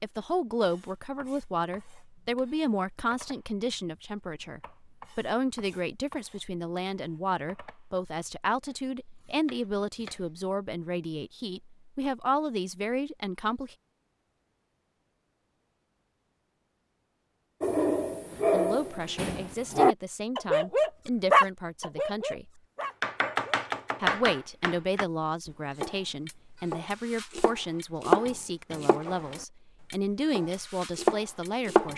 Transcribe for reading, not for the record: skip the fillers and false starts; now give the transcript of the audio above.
If the whole globe were covered with water, there would be a more constant condition of temperature. But owing to the great difference between the land and water, both as to altitude and the ability to absorb and radiate heat, we have all of these varied and complicated. And low pressure existing at the same time in different parts of the country. Have weight and obey the laws of gravitation, and the heavier portions will always seek the lower levels, and in doing this will displace the lighter portions.